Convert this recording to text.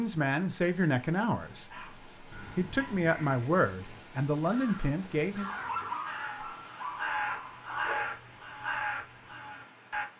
man, save your neck and ours. He took me at my word, and the London pimp gave him...